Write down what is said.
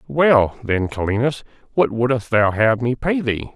Well, then, Calenus, what wouldst thou have me pay thee?